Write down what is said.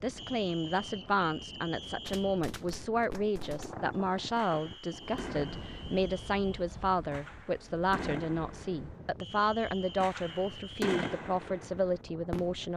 This claim, thus advanced and at such a moment, was so outrageous that Martial, disgusted, made a sign to his father, which the latter did not see. But the father and the daughter both refused the proffered civility with emotion